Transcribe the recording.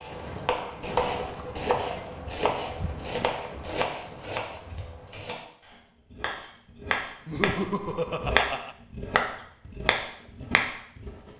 (no speech)